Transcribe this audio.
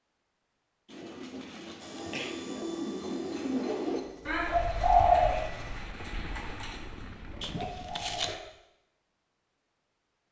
(no speech)